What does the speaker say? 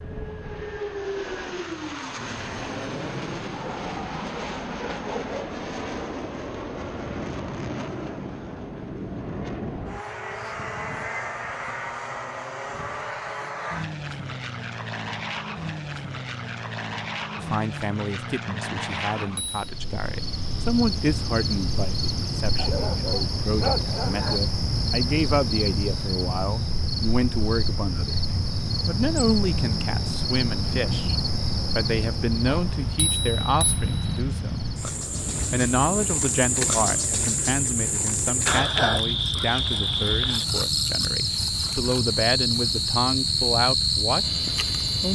Fine family of kittens which he had in the cottage garret. Somewhat disheartened by the reception of the old project I met with, I gave up the idea for a while and went to work upon other things. But not only can cats swim and fish, but they have been known to teach their offspring to do so. And a knowledge of the gentle art has been transmitted in some cat families down to the 3rd and 4th generation. Below the bed and with the tongue full out, what?